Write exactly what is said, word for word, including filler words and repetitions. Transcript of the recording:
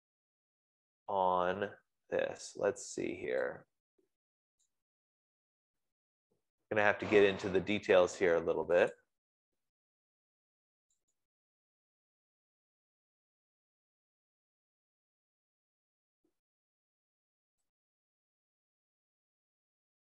on this. Let's see here. I'm gonna have to get into the details here a little bit.